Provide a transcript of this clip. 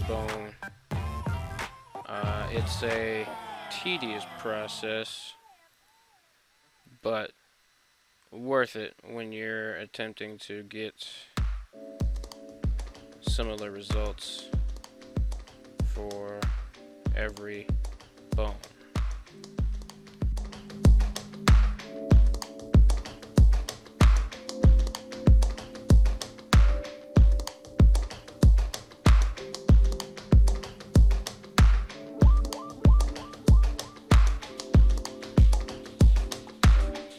bone. It's a tedious process, but worth it when you're attempting to get similar results for every bone.